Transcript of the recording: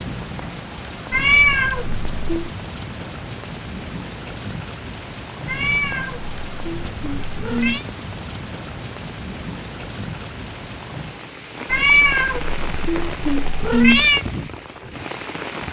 (no speech)